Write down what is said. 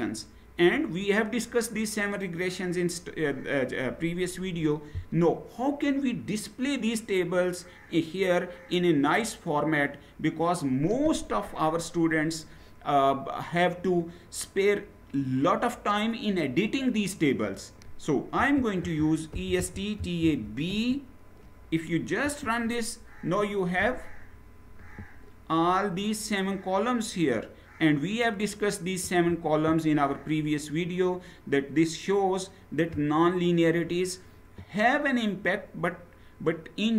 and we have discussed these 7 regressions in previous video. No, how can we display these tables here in a nice format, because most of our students have to spare lot of time in editing these tables. So I'm going to use ESTTAB. If you just run this, now you have all these 7 columns here, and we have discussed these 7 columns in our previous video, that this shows that non-linearities have an impact, but in